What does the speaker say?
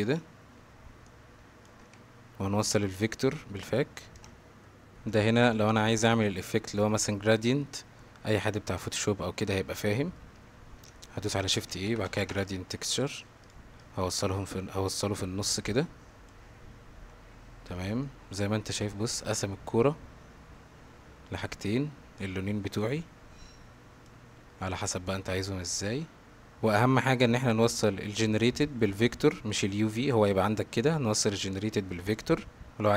كده وهنوصل الفيكتور بالفاك ده هنا. لو انا عايز اعمل الافكت اللي هو مثلا جرادينت، اي حد بتاع فوتوشوب او كده هيبقى فاهم، هدوس على شيفت ايه وبعد كده جرادينت تكستشر، هوصله في النص كده تمام زي ما انت شايف. بص قسم الكوره لحاجتين، اللونين بتوعي على حسب بقى انت عايزهم ازاي. واهم حاجه ان احنا نوصل الجنريتد بالفيكتور مش اليو في، هو يبقى عندك كده نوصل الجنريتد بالفيكتور.